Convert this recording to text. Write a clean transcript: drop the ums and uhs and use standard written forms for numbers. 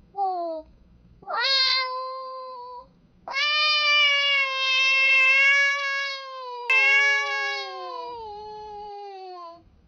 (no speech)